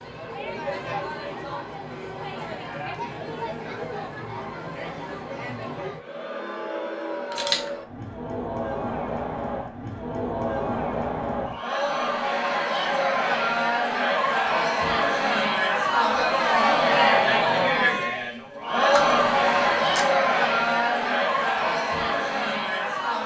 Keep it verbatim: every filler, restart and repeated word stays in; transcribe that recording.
(no speech)